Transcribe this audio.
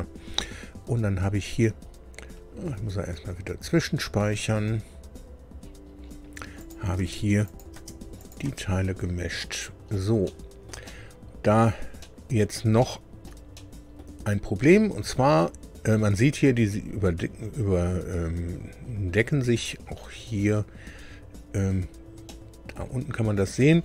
Und dann habe ich hier, ich muss ja erstmal wieder zwischenspeichern, habe ich hier die Teile gemischt. So, da jetzt noch ein Problem, und zwar, man sieht hier, diese überdecken sich auch hier, da unten kann man das sehen,